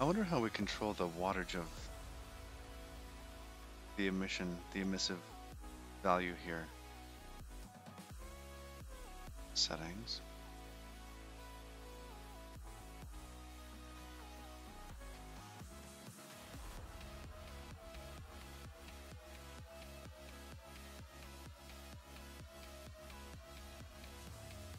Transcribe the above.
I wonder how we control the wattage of the emissive value here. Settings.